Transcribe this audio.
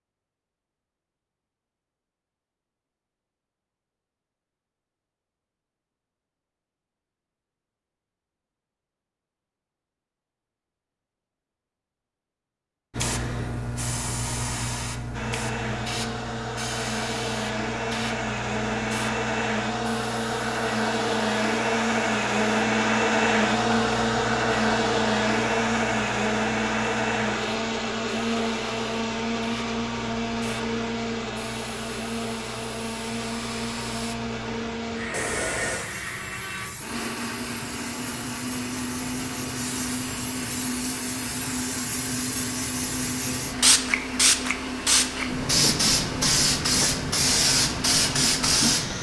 (no speech)